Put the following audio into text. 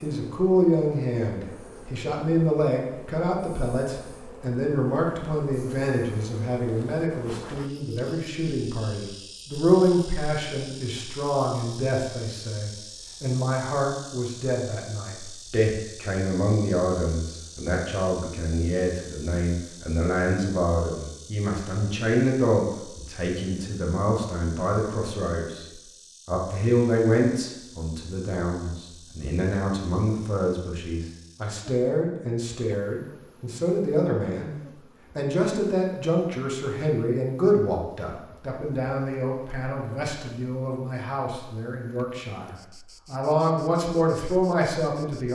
He's a cool young hand. He shot me in the leg, cut out the pellets, and then remarked upon the advantages of having a medical student at every shooting party. The ruling passion is strong in death, they say, and my heart was dead that night. Death came among the Ardens, and that child became the heir to the name and the lands of Arden. You must unchain the dog and take him to the milestone by the crossroads. Up the hill they went, onto the downs, and in and out among the furze bushes. I stared, and so did the other man. And just at that juncture, Sir Henry and Good walked up and down the oak-paneled vestibule of my house there in Yorkshire. I longed once more to throw myself into the